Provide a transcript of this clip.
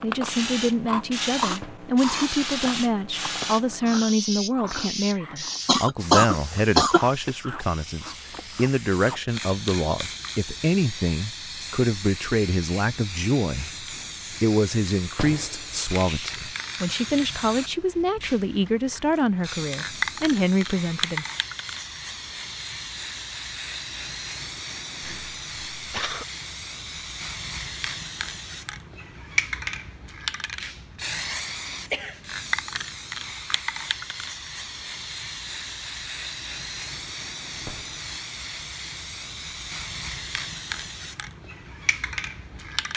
They just simply didn't match each other. And when two people don't match, all the ceremonies in the world can't marry them. Uncle Daniel headed a cautious reconnaissance in the direction of the log. If anything could have betrayed his lack of joy, it was his increased suavity. When she finished college, she was naturally eager to start on her career, and Henry presented him.